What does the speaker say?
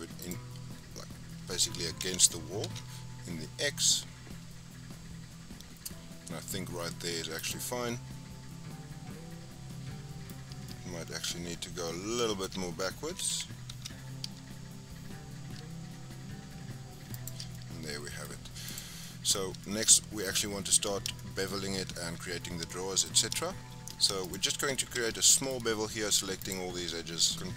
in like basically against the wall in the X, and I think right there is actually fine. Might actually need to go a little bit more backwards, and there we have it. So next we actually want to start beveling it and creating the drawers, etc. So we're just going to create a small bevel here, selecting all these edges,